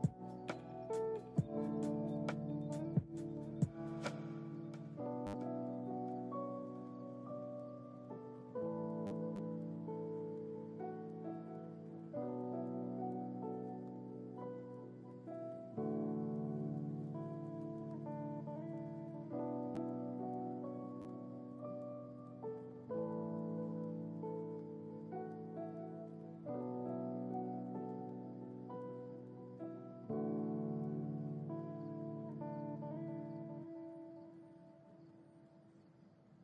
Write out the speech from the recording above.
(no speech)